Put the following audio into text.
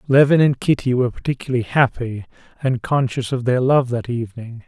Levin and Kitty were particularly happy and conscious of their love that evening.